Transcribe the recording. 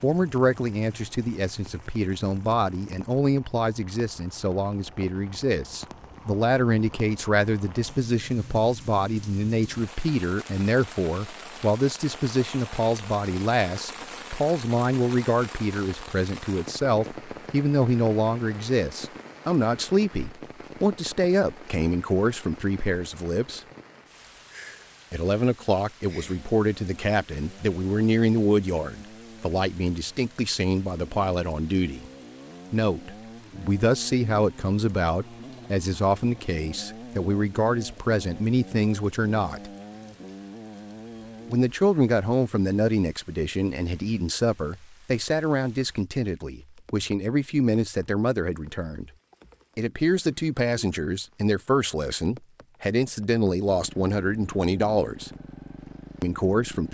Former directly answers to the essence of Peter's own body and only implies existence so long as Peter exists. The latter indicates rather the disposition of Paul's body than the nature of Peter, and therefore, while this disposition of Paul's body lasts, Paul's mind will regard Peter as present to itself, even though he no longer exists. "I'm not sleepy. Want to stay up," came in chorus from 3 pairs of lips. At 11 o'clock it was reported to the captain that we were nearing the wood yard, the light being distinctly seen by the pilot on duty. Note: we thus see how it comes about, as is often the case, that we regard as present many things which are not. When the children got home from the nutting expedition and had eaten supper, they sat around discontentedly, wishing every few minutes that their mother had returned. It appears the 2 passengers, in their first lesson, had incidentally lost $120. In chorus from